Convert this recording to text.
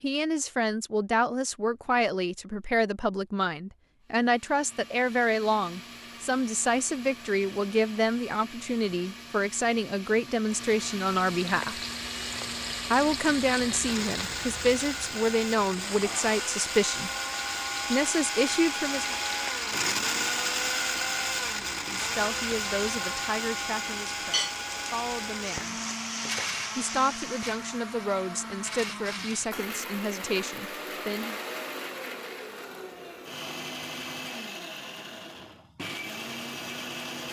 He and his friends will doubtless work quietly to prepare the public mind, and I trust that ere very long, some decisive victory will give them the opportunity for exciting a great demonstration on our behalf. I will come down and see him. His visits, were they known, would excite suspicion. Nessus issued from his stealthy as those of a tiger tracking his prey, followed the man. He stopped at the junction of the roads and stood for a few seconds in hesitation. Then